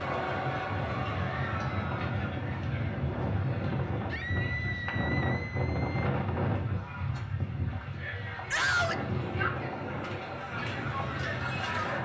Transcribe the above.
(no speech)